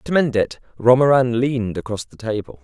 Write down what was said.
To mend it, Romoran leaned across the table.